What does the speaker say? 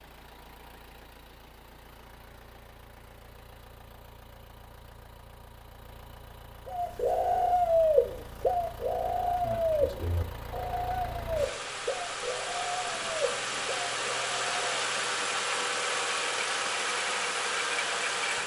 (no speech)